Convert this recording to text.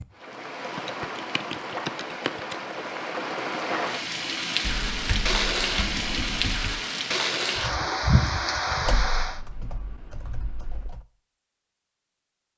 (no speech)